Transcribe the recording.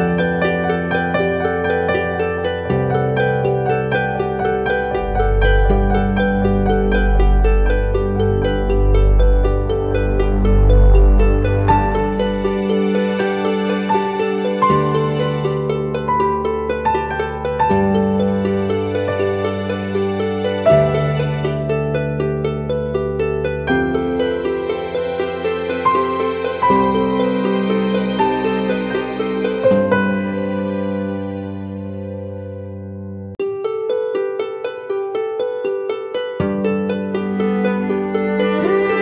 (no speech)